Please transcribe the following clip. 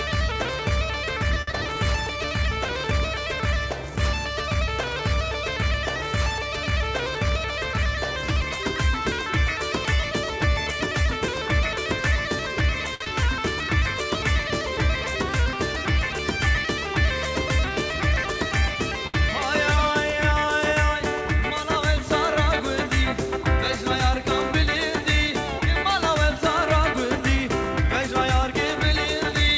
(no speech)